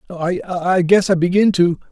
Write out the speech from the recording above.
I guess I begin to